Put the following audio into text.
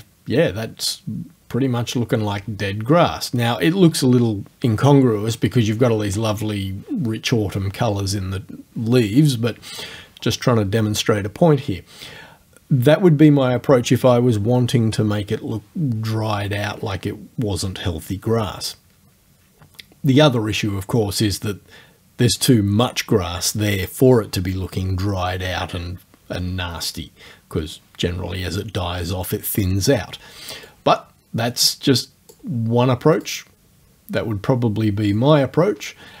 yeah, that's pretty much looking like dead grass. Now, it looks a little incongruous because you've got all these lovely rich autumn colours in the leaves, but just trying to demonstrate a point here. That would be my approach if I was wanting to make it look dried out like it wasn't healthy grass. The other issue, of course, is that there's too much grass there for it to be looking dried out and nasty, because generally as it dies off, it thins out. But that's just one approach. That would probably be my approach.